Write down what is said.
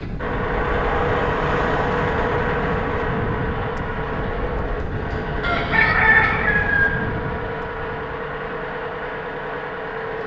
(no speech)